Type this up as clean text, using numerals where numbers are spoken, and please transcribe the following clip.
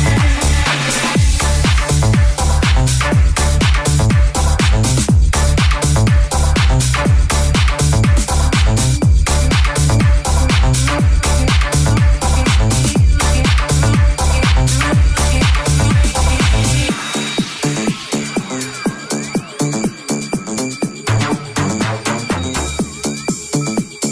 (no speech)